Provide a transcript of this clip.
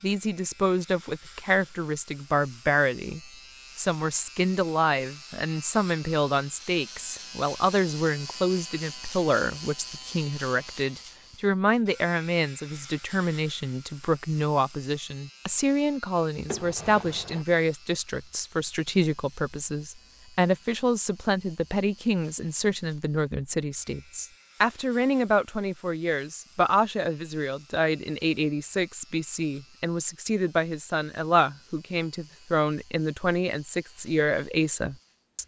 These he disposed of with characteristic barbarity. Some were skinned alive, and some impaled on stakes, while others were enclosed in a pillar which the king had erected, to remind the Aramaeans of his determination to brook no opposition. Assyrian colonies were established in various districts for strategical purposes, and officials supplanted the petty kings in certain of the northern city-states. After reigning about 24 years, Baasha of Israel died in 886 BC and was succeeded by his son Elah, who came to the throne in the 26th year of Asa.